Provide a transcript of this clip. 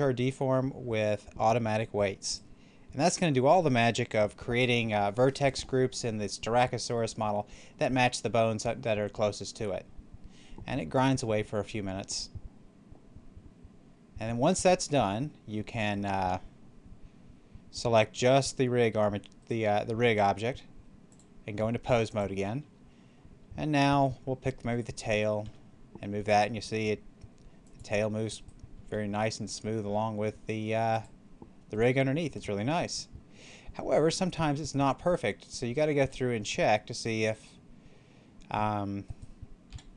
our deform with automatic weights. And that's going to do all the magic of creating vertex groups in this Styracosaurus model that match the bones that are closest to it. And it grinds away for a few minutes. And then once that's done, you can select just the rig object and go into pose mode again. And now we'll pick maybe the tail and move that, and you see it. The tail moves very nice and smooth along with the rig underneath. It's really nice. However, sometimes it's not perfect, so you got to go through and check to see if